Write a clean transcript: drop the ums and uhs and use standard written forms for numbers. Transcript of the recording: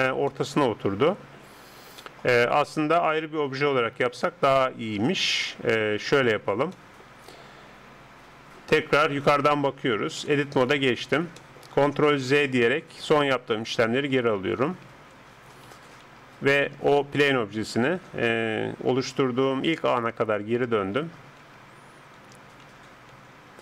ortasına oturdu. Aslında ayrı bir obje olarak yapsak daha iyiymiş. Şöyle yapalım. Tekrar yukarıdan bakıyoruz. Edit moda geçtim. Ctrl Z diyerek son yaptığım işlemleri geri alıyorum. Ve o plane objesini oluşturduğum ilk ana kadar geri döndüm.